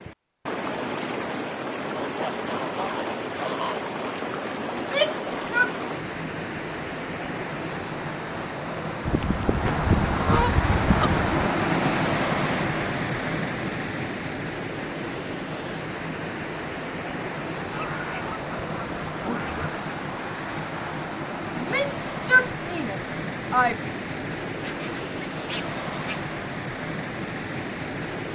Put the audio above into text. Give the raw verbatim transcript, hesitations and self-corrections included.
Mister Penis, I